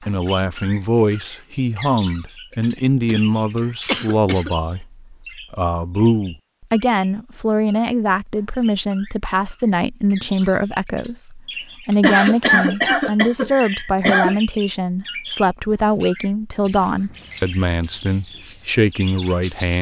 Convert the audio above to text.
In a laughing voice he hummed an Indian mother's lullaby. Ah, boo! Again, Florina exacted permission to pass the night in the Chamber of Echoes, and again the king, undisturbed by her lamentation, slept without waking till dawn, said Manston, shaking the right hand.